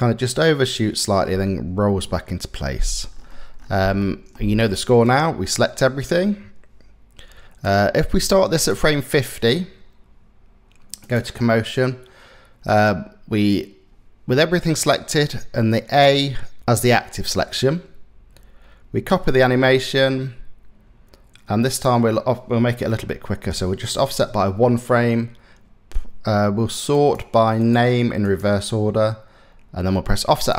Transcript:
kind of just overshoots slightly, then rolls back into place. You know the score now. We select everything. If we start this at frame 50, go to commotion, with everything selected and the A as the active selection, we copy the animation, and this time we'll make it a little bit quicker. So we'll just offset by 1 frame. We'll sort by name in reverse order, and then we'll press offset